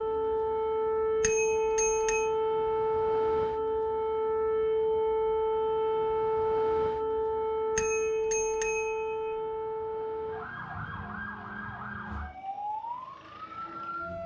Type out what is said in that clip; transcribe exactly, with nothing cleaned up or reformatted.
(no speech)